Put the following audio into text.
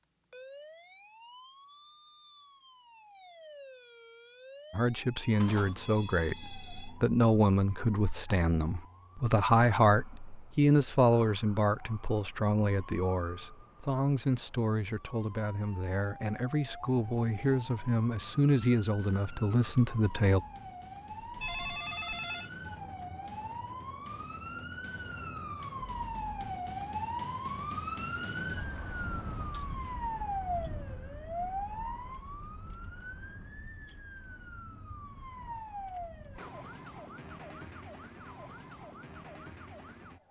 The hardships he endured so great that no woman could withstand them. With a high heart he and his followers embarked and pulled strongly at the oars. Songs and stories are told about him there, and every schoolboy hears of him as soon as he is old enough to listen to the tale.